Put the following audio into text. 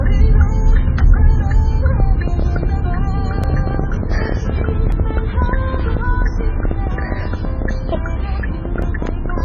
(no speech)